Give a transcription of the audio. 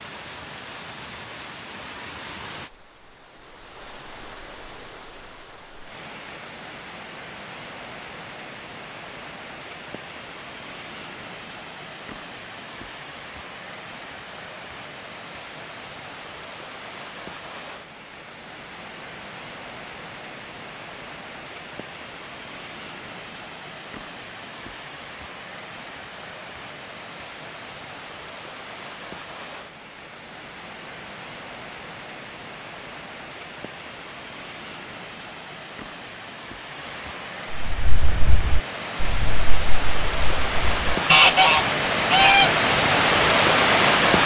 (no speech)